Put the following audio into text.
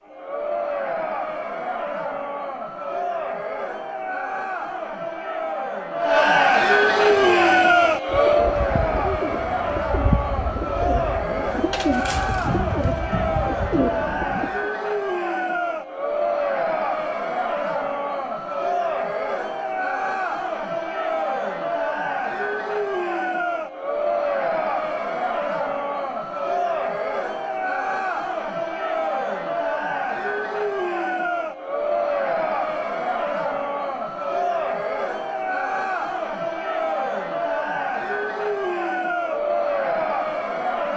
(no speech)